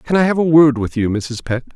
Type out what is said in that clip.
"Can I have a word with you, Mrs. Pett?"